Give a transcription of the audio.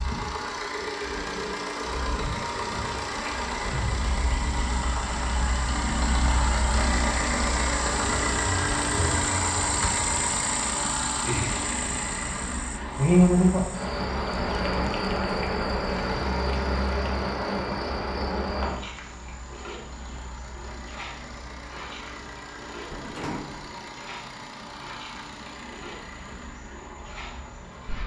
Ini mana Pak?